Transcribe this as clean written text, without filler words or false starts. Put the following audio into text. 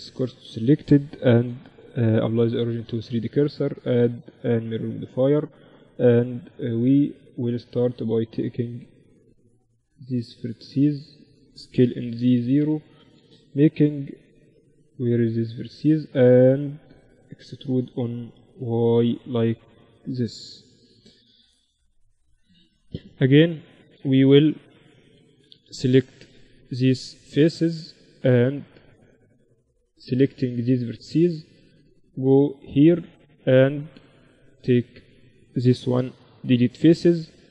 course selected and apply the origin to 3D cursor, add and mirror modifier, and we will start by taking these vertices, scale in Z0, making where is these vertices, and extrude on Y like this. Again we will select these faces and selecting these vertices, go here and take this one, delete faces,